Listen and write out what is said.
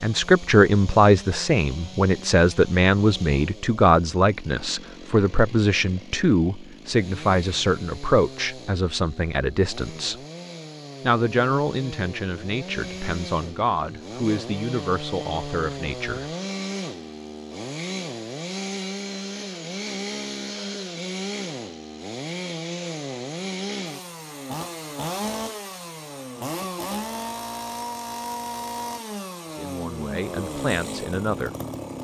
And Scripture implies the same when it says that man was made to God's likeness, for the preposition to signifies a certain approach, as of something at a distance. Now the general intention of nature depends on God, who is the universal author of nature. In one way, and plants in another.